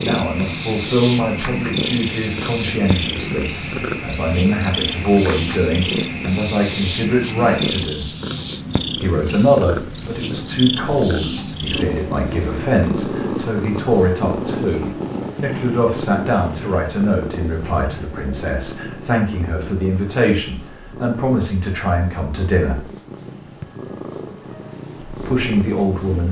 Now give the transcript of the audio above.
能fulfill my public duty conscientiously, by being in the habit of always doing, and as I consider it right to do. He wrote another, but it was too cold. He feared it might give offence, so he tore it up too. Nekhludoff sat down to write a note in reply to the princess, thanking her for the invitation and promising to try and come to dinner. Pushing the old woman